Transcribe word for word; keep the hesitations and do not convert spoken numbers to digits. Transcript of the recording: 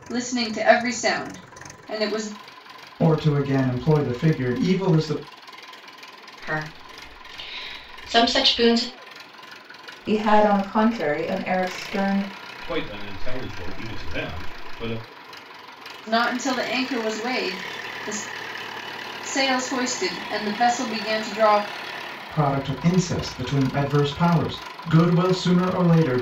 listening to every sound, and it was... Or to again employ the figure, evil is the... Her. Some such boons... He had, on the contrary, an air of stern... Quite unintelligible even to them, but... Uh... Not until the anchor was weighed, the sails hoisted, and the vessel began to draw... Product of incest between adverse powers. Good will sooner or later